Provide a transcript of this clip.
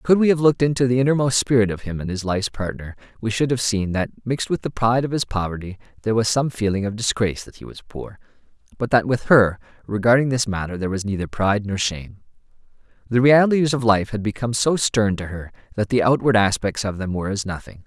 Could we have looked into the innermost spirit of him and his life's partner, we should have seen that, mixed with the pride of his poverty, there was some feeling of disgrace that he was poor, but that with her, regarding this matter, there was neither pride nor shame. The realities of life had become so stern to her that the outward aspects of them were as nothing.